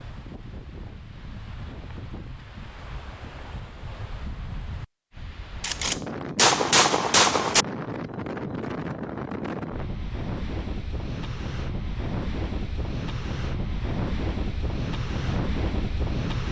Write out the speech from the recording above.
(no speech)